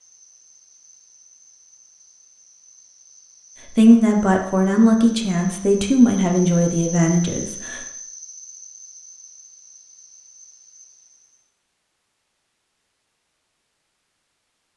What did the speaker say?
Think that but for an unlucky chance, they too might have enjoyed the advantages.